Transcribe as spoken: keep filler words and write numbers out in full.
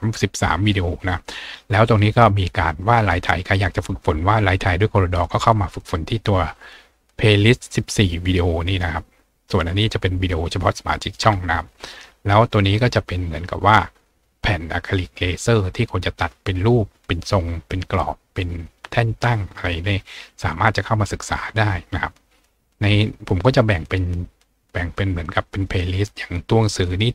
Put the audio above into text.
สิบสามวิดีโอนะแล้วตรงนี้ก็มีการวาดลายไทยใครอยากจะฝึกฝนวาดลายไทยด้วย Corel ก็เข้ามาฝึกฝนที่ตัว playlist สิบสี่วิดีโอนี่นะครับส่วนอันนี้จะเป็นวิดีโอเฉพาะสมาชิกช่องนะครับแล้วตัวนี้ก็จะเป็นเหมือนกับว่าแผ่นอะคริลิกเลเซอร์ที่คนจะตัดเป็นรูปเป็นทรงเป็นกรอบเป็นแท่นตั้งอะไรได้สามารถจะเข้ามาศึกษาได้นะครับในผมก็จะแบ่งเป็นแบ่งเป็นเหมือนกับเป็นเพลย์ลิสต์อย่างตัวหนังสือนี้